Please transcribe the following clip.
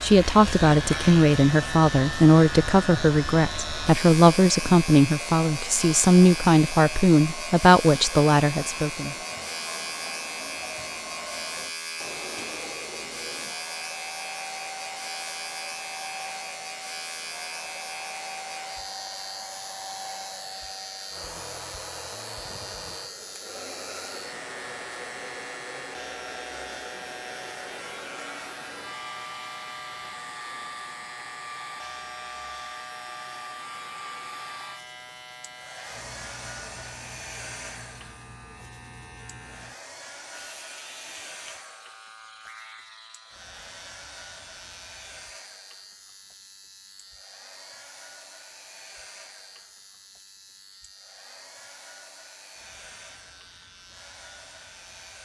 She had talked about it to Kinraid and her father in order to cover her regrets at her lovers accompanying her father to see some new kind of harpoon, about which the latter had spoken.